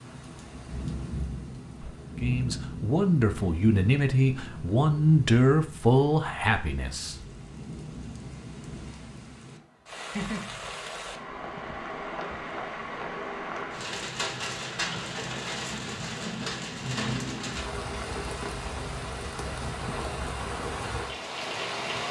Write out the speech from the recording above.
Games, wonderful unanimity, wonderful happiness.